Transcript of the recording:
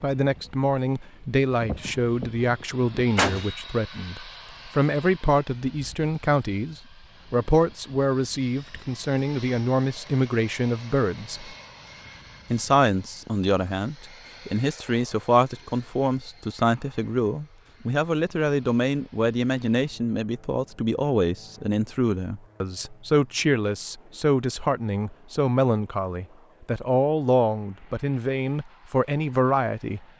By the next morning daylight showed the actual danger which threatened. From every part of the eastern counties reports were received concerning the enormous immigration of birds. In science, on the other hand, in history so far as it conforms to scientific rule, we have a literary domain where the imagination may be thought to be always an intruder. So cheerless, so disheartening, so melancholy, that all longed, but in vain, for any variety,